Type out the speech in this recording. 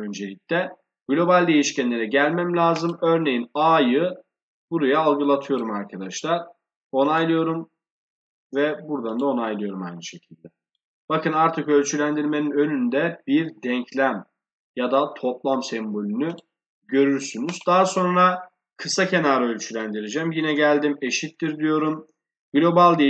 öncelikle. Global değişkenlere gelmem lazım. Örneğin A'yı buraya algılatıyorum arkadaşlar. Onaylıyorum. Ve buradan da onaylıyorum aynı şekilde. Bakın artık ölçülendirmenin önünde bir denklem ya da toplam sembolünü görürsünüz. Daha sonra kısa kenar ölçülendireceğim. Yine geldim eşittir diyorum. Global